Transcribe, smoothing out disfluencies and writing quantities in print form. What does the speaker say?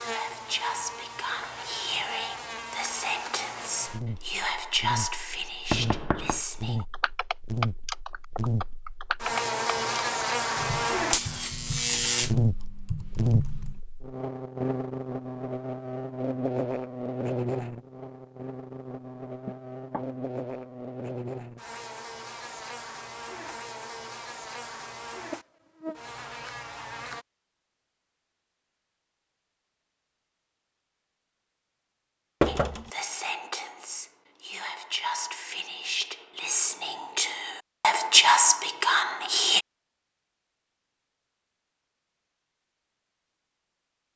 You have just begun hearing the sentence. You have just finished listening. The sentence you have just finished listening to. Have just begun hearing.